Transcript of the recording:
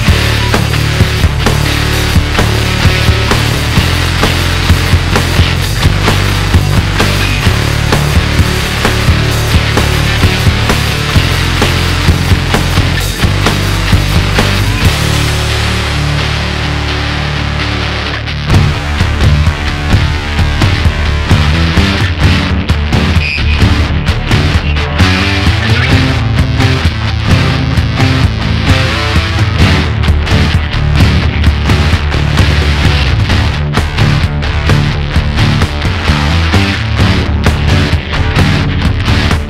(no speech)